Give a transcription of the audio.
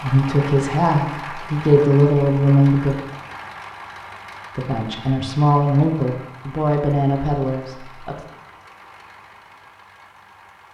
And he took his half. He gave the little old woman the bunch, and her smaller neighbor, the boy banana peddlers,